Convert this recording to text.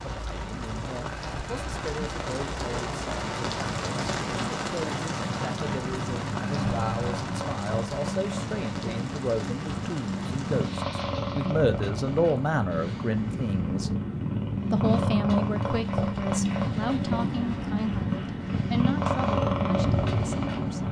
Most stereotypes his vows and smiles are so strangely interwoven with dreams and ghosts, with murders and all manner of grim things. The whole family were Quakers, loud-talking, kind-hearted, and not troubled with much to the same person.